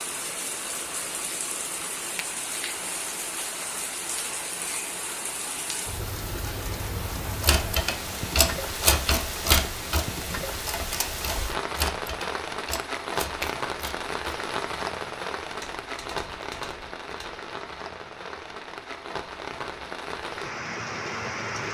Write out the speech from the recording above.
(no speech)